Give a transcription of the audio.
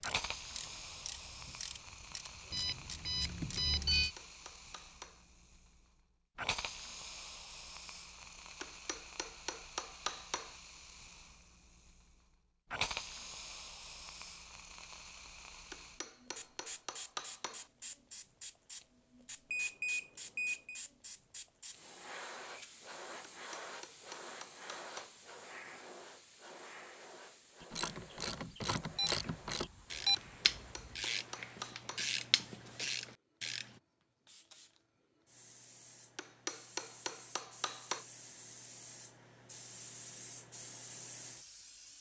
(no speech)